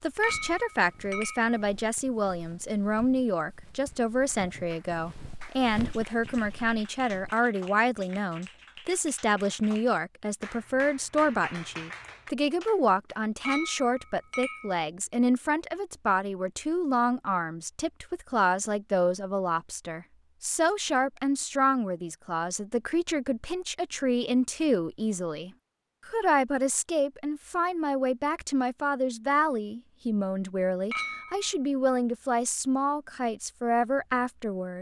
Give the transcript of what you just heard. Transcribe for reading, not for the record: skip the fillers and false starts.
The first cheddar factory was founded by Jesse Williams in Rome, New York, just over a century ago. And, with Herkimer County cheddar already widely known, this established New York as the preferred store-bought cheese. The Gegenüber walked on 10 short but thick legs, and in front of its body were 2 long arms tipped with claws like those of a lobster. So sharp and strong were these claws that the creature could pinch a tree in 2 easily. "Could I but escape and find my way back to my father's valley," he moaned wearily, "I should be willing to fly small kites forever afterward."